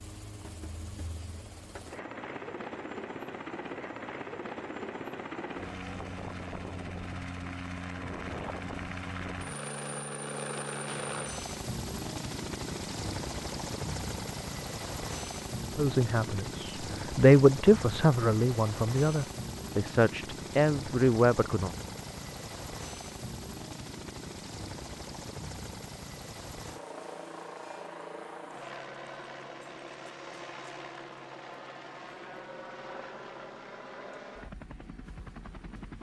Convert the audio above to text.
Losing happiness. They would differ severally one from the other. They searched everywhere but could not.